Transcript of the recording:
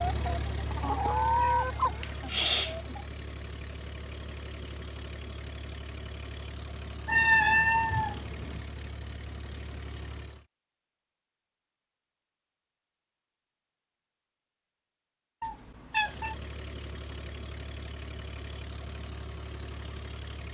(no speech)